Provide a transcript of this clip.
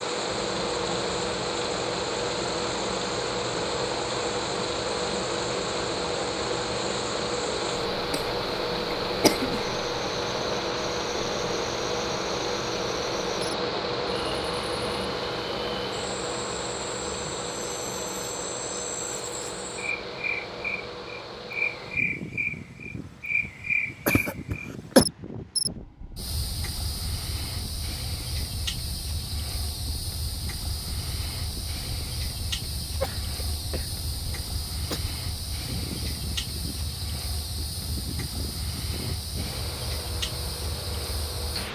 (no speech)